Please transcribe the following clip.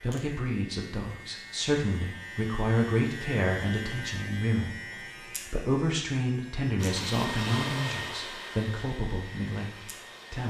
Delicate breeds of dogs certainly require great care and attention in rearing, but overstrained tenderness is often more dangerous than culpable neglect.